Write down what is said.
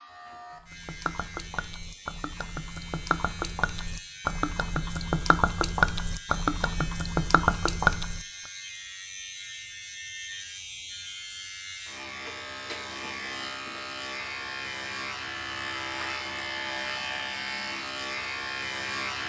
(no speech)